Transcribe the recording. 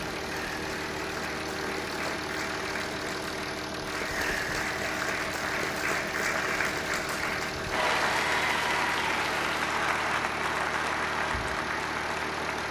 (no speech)